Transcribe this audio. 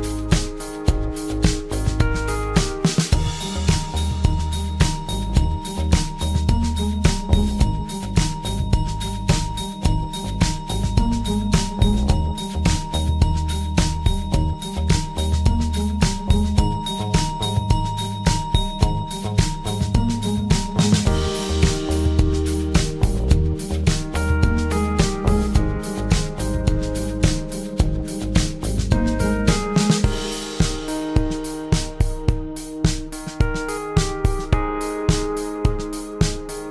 (no speech)